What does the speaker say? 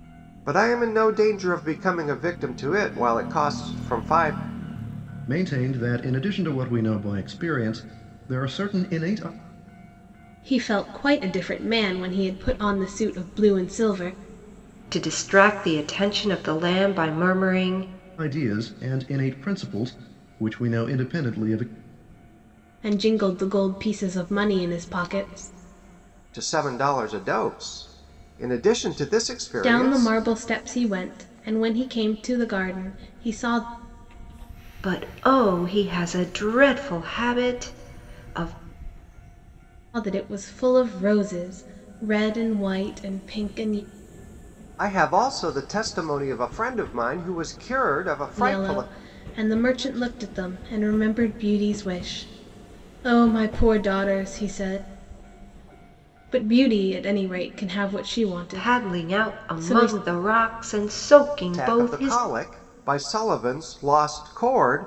But I am in no danger of becoming a victim to it while it costs from 5... Maintained that in addition to what we know by experience, there are certain innate... He felt quite a different man when he had put on the suit of blue and silver. To distract the attention of the Lamb by murmuring... ideas and innate principles, which we know independently of... And jingled the gold pieces of money in his pockets. To $7 a dose. In addition to this experience... Down the marble steps he went, and when he came to the garden, he saw... But oh, he has a dreadful habit of... that it was full of roses, red and white and pink and... I have also the testimony of a friend of mine who was cured of a frightful... Yellow, and the merchant looked at them and remembered Beauty's wish. "Oh, my poor daughters," he said. But Beauty, at any rate, can have what she wanted. Paddling out among the rocks and soaking both his... Attack of the Colic by Sullivan's Lost Cord